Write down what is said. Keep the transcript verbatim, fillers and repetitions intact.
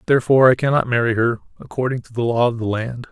Therefore I cannot marry her according to the law of the land.